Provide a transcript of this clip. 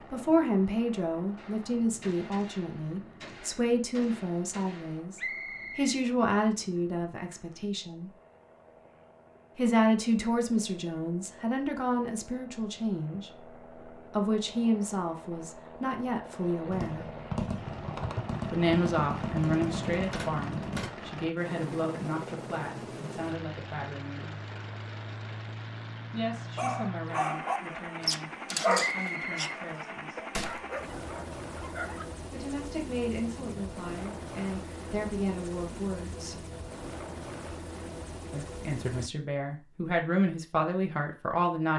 Before him, Pedro, lifting his feet alternately, swayed to and fro sideways, his usual attitude of expectation. His attitude towards Mr. Jones had undergone a spiritual change, of which he himself was not yet fully aware. When Nan was off and running straight at the farm, she gave her head a blow that knocked her flat and sounded like a battering ram. "Yes, she's somewhere around," returned Nan, and started coming to turn comparisons. The domestic made insolent reply, and there began a war of words. Answered Mr. Bear, who had room in his fatherly heart for all the naughty